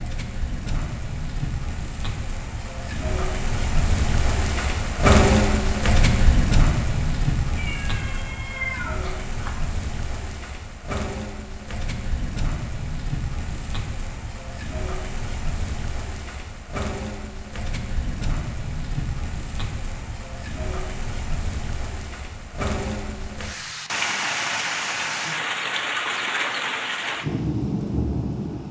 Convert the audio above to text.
(no speech)